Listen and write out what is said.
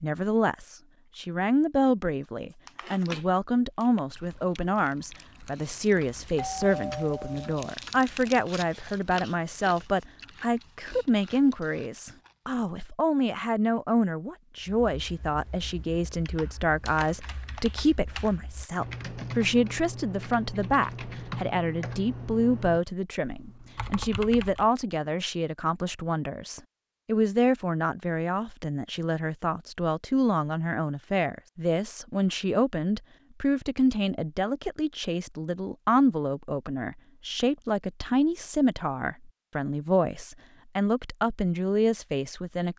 Nevertheless, she rang the bell bravely, and was welcomed almost with open arms by the serious-faced servant who opened the door. "I forget what I've heard about it myself, but I could make inquiries." Oh, if only it had no owner, what joy, she thought as she gazed into its dark eyes, to keep it for myself. For she had twisted the front to the back, had added a deep blue bow to the trimming, and she believed that altogether she had accomplished wonders. It was therefore not very often that she let her thoughts dwell too long on her own affairs. This, when she opened, proved to contain a delicately chased little envelope opener, shaped like a tiny scimitar, friendly voice, and looked up in Julia's face with an